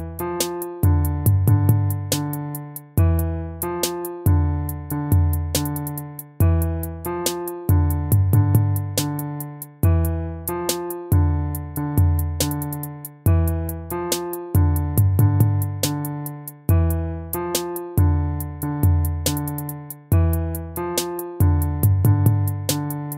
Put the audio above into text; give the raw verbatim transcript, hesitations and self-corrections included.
(no speech)